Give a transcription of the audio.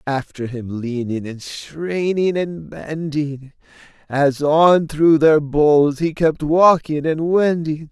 after him, leaning and straining and bending, as on through their bowls he kept walking and wending.